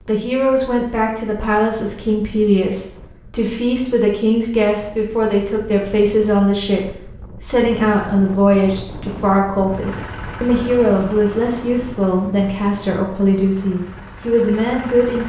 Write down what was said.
The heroes went back to the palace of King Peleus to feast with the king's guests before they took their places on the ship, setting out on the voyage to far Colchis. I'm a hero who was less useful than Castor or Polydeuces. He was a man good in